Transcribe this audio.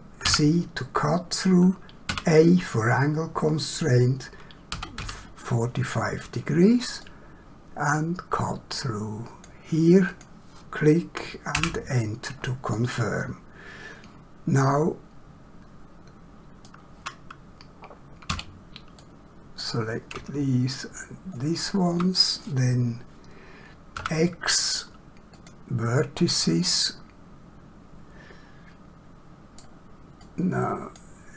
C to cut through, A for angle constraint 45 degrees, and cut through. Here, click and enter to confirm. Now select these ones, then X vertices. Now